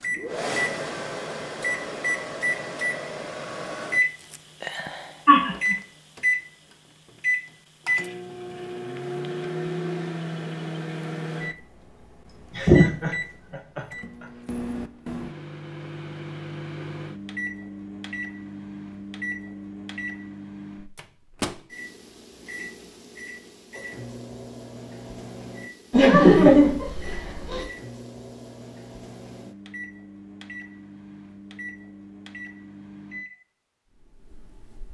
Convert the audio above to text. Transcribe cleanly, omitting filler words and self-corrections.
(no speech)